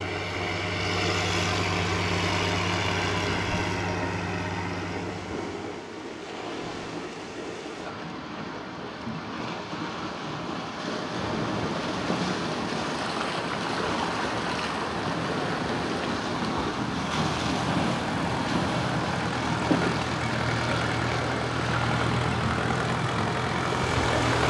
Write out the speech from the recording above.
(no speech)